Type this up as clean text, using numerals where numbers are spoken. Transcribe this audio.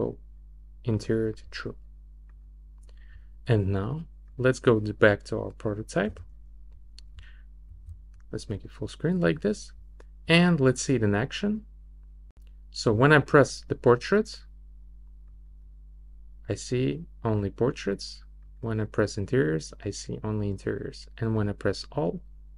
So interior to true. And now let's go back to our prototype. Let's make it full screen like this. And let's see it in action. So when I press the portrait, I see only portraits. When I press interiors, I see only interiors. And when I press all,